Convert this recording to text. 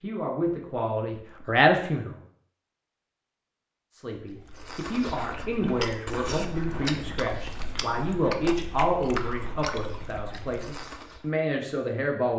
you are with the quality or at a funeral, sleepy, if you are anywhere where it won't do for you to scratch, why you will itch all over and upwards 1,000 places. Manage so the hairball